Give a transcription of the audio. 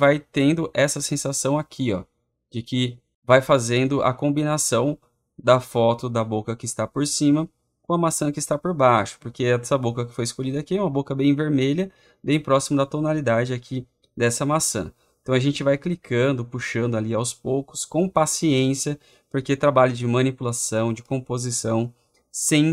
vai tendo essa sensação aqui, ó, de que vai fazendo a combinação da foto da boca que está por cima com a maçã que está por baixo, porque essa boca que foi escolhida aqui é uma boca bem vermelha, bem próximo da tonalidade aqui dessa maçã. Então a gente vai clicando, puxando ali aos poucos, com paciência, porque trabalho de manipulação, de composição, sem